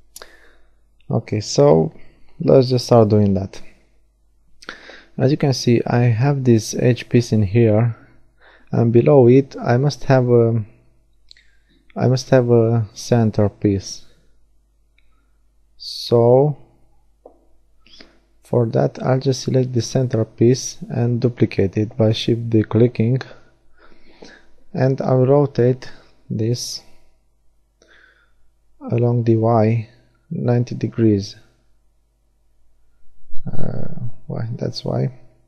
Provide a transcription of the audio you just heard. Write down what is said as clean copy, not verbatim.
Okay, so let's just start doing that. As you can see, I have this edge piece in here, and below it I must have a center piece. So for that I'll just select the center piece and duplicate it by shift clicking, and I'll rotate this along the Y 90 degrees. That's why